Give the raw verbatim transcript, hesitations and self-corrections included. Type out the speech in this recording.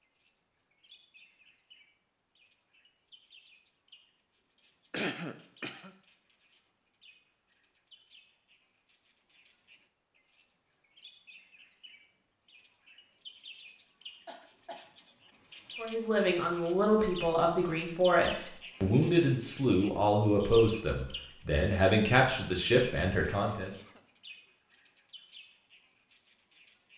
For his living on the little people of the green forest. Wounded and slew all who opposed them. Then, having captured the ship and her contents,